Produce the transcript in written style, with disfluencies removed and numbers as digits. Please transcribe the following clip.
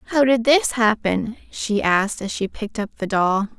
"How did this happen?" she asked as she picked up the doll.